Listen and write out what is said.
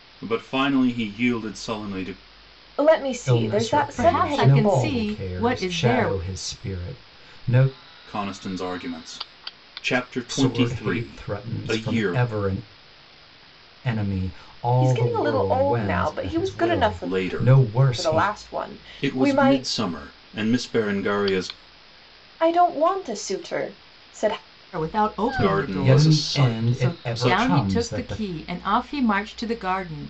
But finally he yielded sullenly to... Let me see, there's that perhaps I can see what is there. His spirit. No Coniston's arguments. Chapter 23. A year. Ever an enemy. He's getting a little old now, but he was good enough for later. No worse for the last one. It was midsummer, and Miss Berengaria's... I don't want a suitor, said... Without opening the door. Was a sight. So down he took the key, and off he marched to the garden.